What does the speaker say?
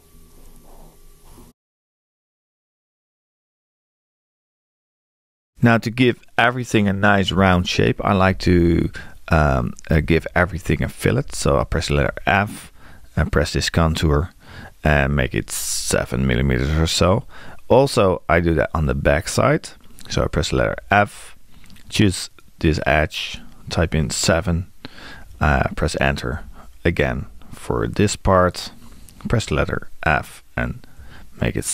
Now, to give everything a nice round shape, I like to give everything a fillet. So I press the letter F and press this contour and make it 7 millimeters or so. Also, I do that on the back side. So I press the letter F, choose this edge, type in 7, press enter. Again, for this part, press the letter F and make it